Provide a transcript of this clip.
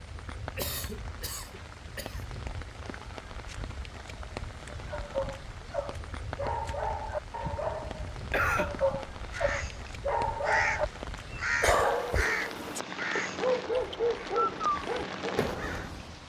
(no speech)